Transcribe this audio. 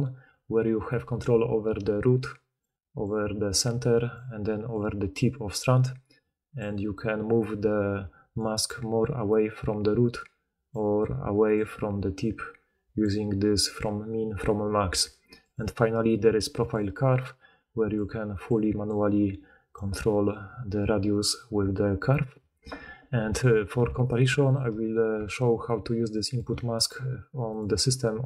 where you have control over the root, over the center, and then over the tip of strand, and you can move the mask more away from the root or away from the tip using this from min from max. And finally there is profile curve, where you can fully manually control the radius with the curve. And for comparison, I will show how to use this input mask on the system